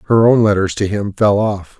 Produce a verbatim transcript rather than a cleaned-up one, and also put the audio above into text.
Her own letters to him fell off.